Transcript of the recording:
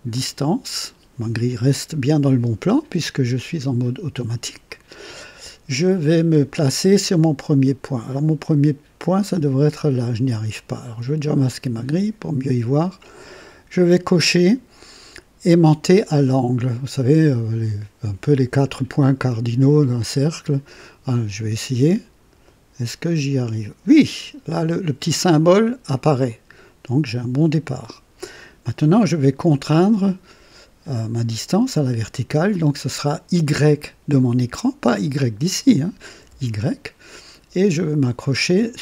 distance. Ma grille reste bien dans le bon plan puisque je suis en mode automatique. Je vais me placer sur mon premier point. Alors mon premier point, ça devrait être là, je n'y arrive pas. Alors je vais déjà masquer ma grille pour mieux y voir. Je vais cocher aimanté à l'angle. Vous savez, un peu les 4 points cardinaux d'un cercle. Alors, je vais essayer. Est-ce que j'y arrive? Oui, là le petit symbole apparaît. Donc j'ai un bon départ. Maintenant, je vais contraindre ma distance à la verticale. Donc ce sera Y de mon écran, pas Y d'ici, hein, Y. Et je vais m'accrocher